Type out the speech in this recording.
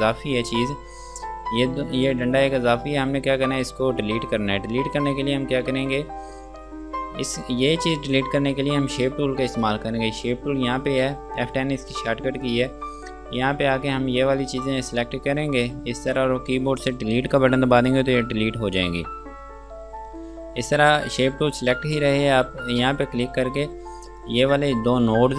इजाफी है चीज़, ये डंडा एक इजाफी है। हमने क्या करना है, इसको डिलीट करना है। डिलीट करने के लिए हम क्या करेंगे, ये चीज़ डिलीट करने के लिए हम शेप टूल का इस्तेमाल करेंगे। शेप टूल यहाँ पे है, F10 इसकी शॉर्टकट की है। यहाँ पे आके हम ये वाली चीज़ें सिलेक्ट करेंगे इस तरह, और कीबोर्ड से डिलीट का बटन दबा देंगे तो ये डिलीट हो जाएंगी। इस तरह शेप टूल सिलेक्ट ही रहे, आप यहाँ पे क्लिक करके ये वाले 2 नोड्स